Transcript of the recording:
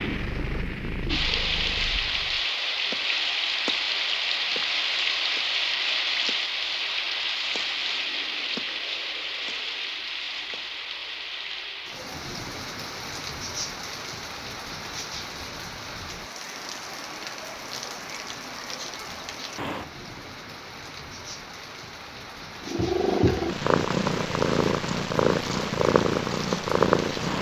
(no speech)